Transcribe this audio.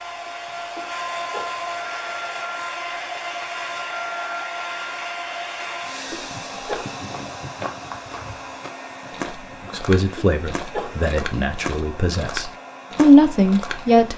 Exquisite flavor that it naturally possessed. Nothing, yet